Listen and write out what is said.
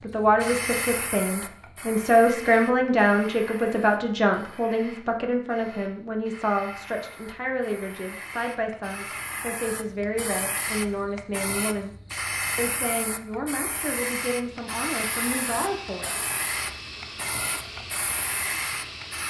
but the water was thick with sand. Instead of scrambling down, Jacob was about to jump, holding his bucket in front of him, when he saw, stretched entirely rigid, side by side, their faces very red, an enormous man and woman. They were saying, "Your master will be getting some honor from you all for it."